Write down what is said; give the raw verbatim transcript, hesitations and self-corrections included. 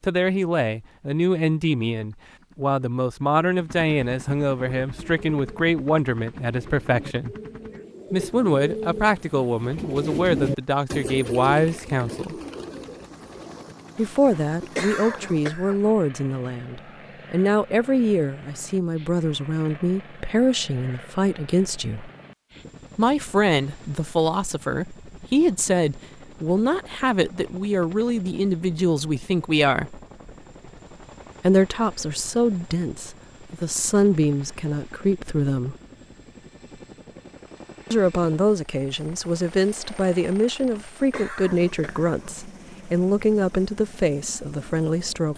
So there he lay, a new Endymion, while the most modern of Dianas hung over him, stricken with great wonderment at his perfection. Miss Winwood, a practical woman, was aware that the doctor gave wise counsel. Before that, we oak trees were lords in the land, and now every year I see my brothers around me perishing in the fight against you. My friend, the philosopher, he had said, will not have it that we are really the individuals we think we are. And their tops are so dense that the sunbeams cannot creep through them. Pleasure upon those occasions was evinced by the emission of frequent good-natured grunts in looking up into the face of the friendly stroker.